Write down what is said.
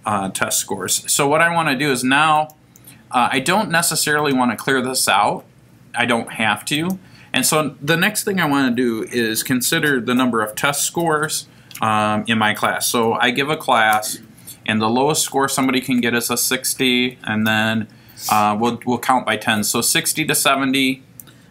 test scores. So what I want to do is now, I don't necessarily want to clear this out. I don't have to. And so the next thing I want to do is consider the number of test scores in my class. So I give a class, and the lowest score somebody can get is a 60, and then we'll count by 10. So 60 to 70,